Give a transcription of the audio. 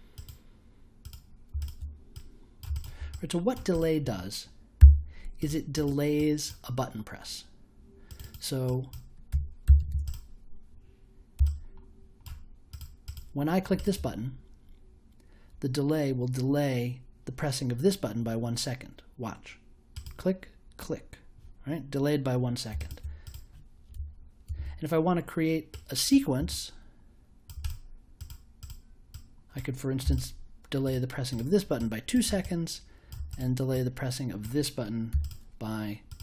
Right, so what delay does is it delays a button press. So when I click this button, the delay will delay the pressing of this button by 1 second. Watch. Click, click. Right? Delayed by 1 second. And if I want to create a sequence, I could, for instance, delay the pressing of this button by 2 seconds and delay the pressing of this button by